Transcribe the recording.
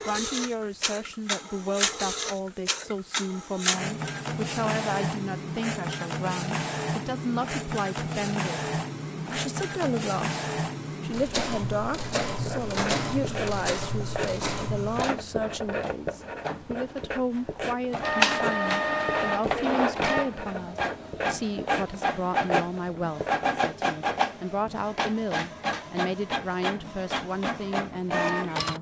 granting your assertion that the world does all this so soon for man, which however I do not think I shall grant, it does not apply to Benedick. She sipped on the glass. She lifted her dark, solemn, beautiful eyes to his face with a long, searching gaze. We live at home quiet and silent, and our feelings prey upon us. "See what has brought me all my wealth," said he, and brought out the mill, and made it grind first one thing and then another.